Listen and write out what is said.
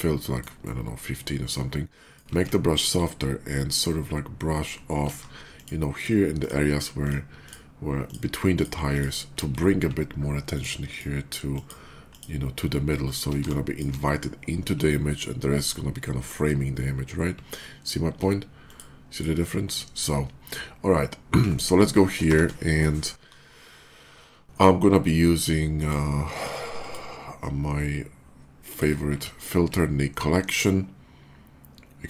fill it to like, I don't know, 15 or something. Make the brush softer and sort of like brush off, you know, here in the areas where between the tires, to bring a bit more attention here to, you know, to the middle. So you're gonna be invited into the image and the rest is gonna be kind of framing the image, right? See my point? See the difference? So, all right, so let's go here, and I'm gonna be using my favorite filter in the collection.